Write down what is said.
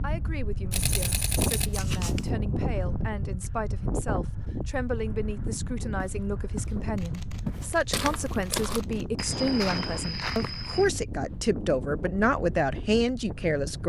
I agree with you, monsieur, said the young man, turning pale and, in spite of himself, trembling beneath the scrutinizing look of his companion. Such consequences would be extremely unpleasant. Of course it got tipped over, but not without hands, you careless girl.